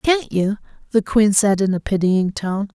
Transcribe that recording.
"Can't you?" the queen said in a pitying tone.